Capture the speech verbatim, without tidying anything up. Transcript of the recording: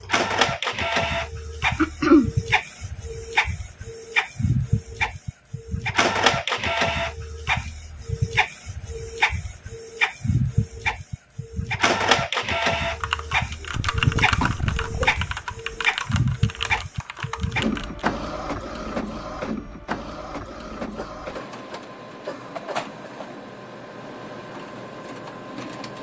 (no speech)